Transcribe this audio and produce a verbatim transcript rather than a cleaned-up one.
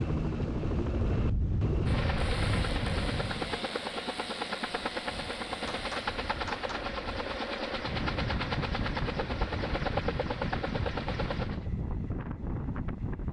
(no speech)